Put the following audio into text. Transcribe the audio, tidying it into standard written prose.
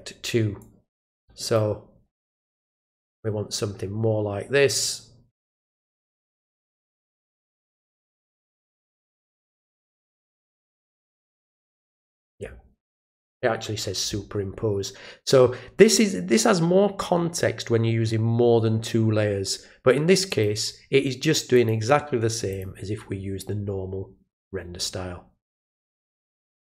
2. So we want something more like this. Yeah, it actually says superimpose. So this has more context when you're using more than 2 layers, but in this case it is just doing exactly the same as if we use the normal render style.